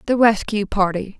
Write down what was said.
The Rescue Party.